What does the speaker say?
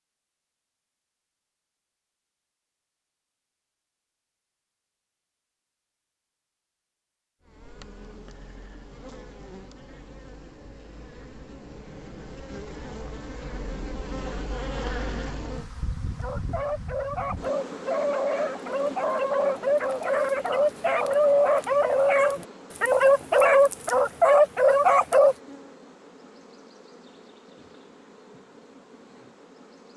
(no speech)